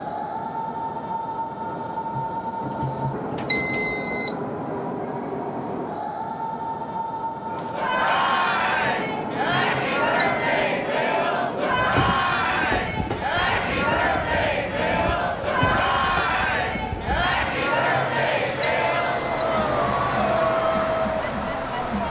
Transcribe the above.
(no speech)